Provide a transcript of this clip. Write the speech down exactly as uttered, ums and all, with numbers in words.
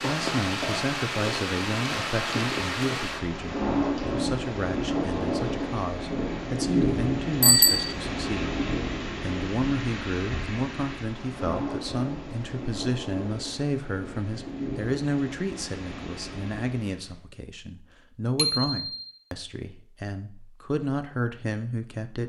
Last night, the sacrifice of a young, affectionate, and beautiful creature for such a wretch and in such a cause had seemed a thing too monstrous to succeed, and the warmer he grew, the more confident he felt that some interposition must save her from his... "There is no retreat," said Nicholas, in an agony of supplication. "No withdrawing, mystery, and could not hurt him who kept it